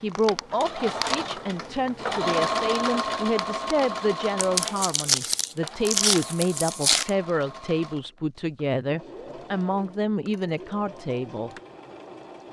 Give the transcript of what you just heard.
He broke off his speech and turned to the assailant who had disturbed the general harmony. The table was made up of several tables put together, among them even a card table.